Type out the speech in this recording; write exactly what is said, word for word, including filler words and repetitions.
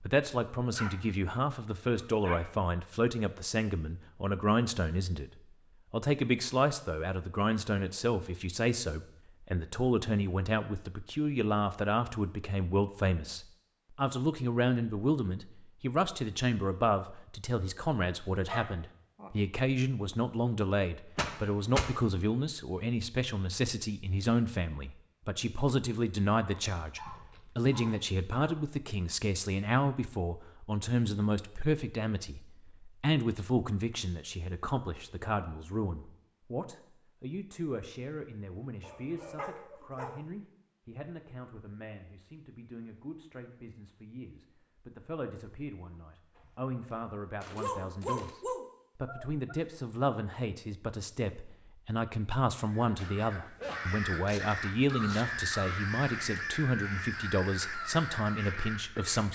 But that's like promising to give you half of the first dollar I find floating up the Sangamon on a grindstone, isn't it? I'll take a big slice, though, out of the grindstone itself, if you say so." And the tall attorney went out with the peculiar laugh that afterward became world famous. After looking around in bewilderment, he rushed to the chamber above to tell his comrades what had happened. The occasion was not long delayed, but it was not because of illness or any special necessity in his own family. But she positively denied the charge, alleging that she had parted with the king scarcely an hour before on terms of the most perfect amity, and with the full conviction that she had accomplished the cardinal's ruin. "What? Are you too a sharer in their womanish fears, Suffolk?" cried Henry. He had an account with a man who seemed to be doing a good straight business for years, but the fellow disappeared one night, owing father about one thousand dollars. "But between the depths of love and hate is but a step, and I can pass from one to the other." He went away after yielding enough to say he might accept two hundred fifty dollars sometime in a pinch of some